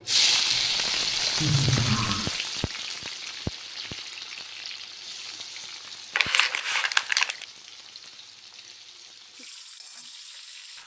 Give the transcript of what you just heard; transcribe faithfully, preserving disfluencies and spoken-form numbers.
(no speech)